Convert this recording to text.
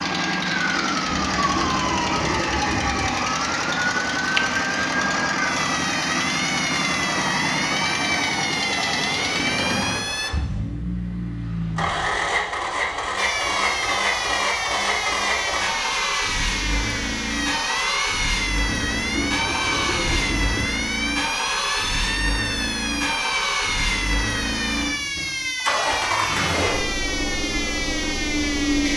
(no speech)